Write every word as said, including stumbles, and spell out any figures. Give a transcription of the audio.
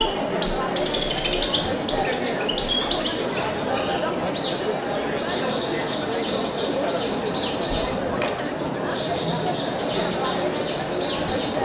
(no speech)